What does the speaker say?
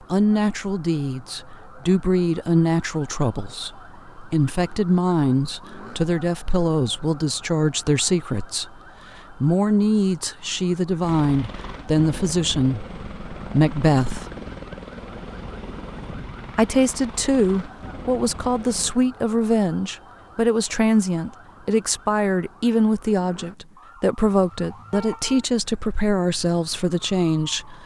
Unnatural deeds do breed unnatural troubles. Infected minds to their deaf pillows will discharge their secrets. More needs she the divine than the physician. Macbeth. I tasted, too, what was called the sweet of revenge, but it was transient. It expired even with the object that provoked it. Let it teach us to prepare ourselves for the change